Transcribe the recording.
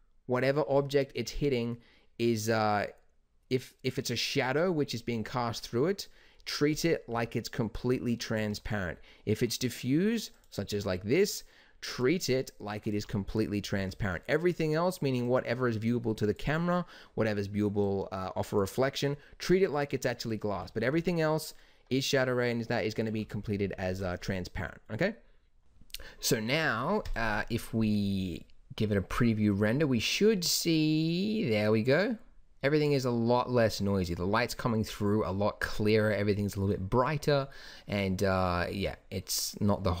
whatever object it's hitting is, if it's a shadow which is being cast through it, treat it like it's completely transparent. If it's diffuse, such as like this, treat it like it is completely transparent. Everything else, meaning whatever is viewable to the camera, whatever is viewable off a reflection, treat it like it's actually glass. But everything else is shadow ray, and that is going to be completed as transparent. Okay. So now, if we give it a preview render, we should see, there we go. Everything is a lot less noisy. The light's coming through a lot clearer. Everything's a little bit brighter, and yeah, it's not the